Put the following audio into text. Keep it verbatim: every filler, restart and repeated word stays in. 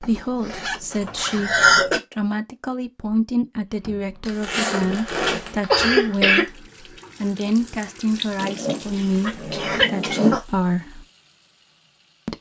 "Behold," said she, dramatically pointing at the director of the band, "that you were," and then casting her eyes upon me, "that you are."